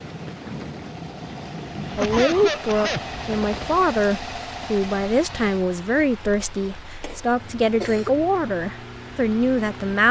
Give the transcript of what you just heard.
a little brook where my father, who by this time was very thirsty, stopped to get a drink of water. For knew that the